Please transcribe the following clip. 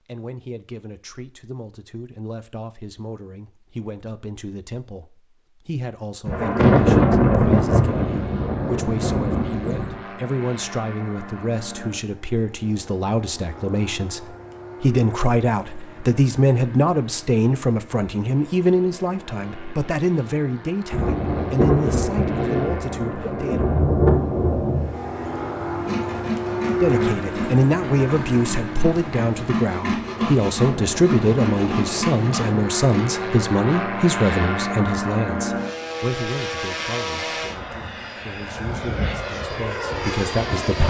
And when he had given a treat to the multitude and left off his motoring, he went up into the temple. He had also acclamations and praises given him, which waysoever he went, everyone striving with the rest who should appear to use the loudest acclamations. He then cried out that these men had not abstained from affronting him even in his lifetime, but that in the very daytime, and in the sight of the multitude, they had dedicated, and in that way of abuse had pulled it down to the ground. He also distributed among his sons and their sons his money, his revenues, and his lands. Went away to Beit Parley, where his usual residence was, because that was the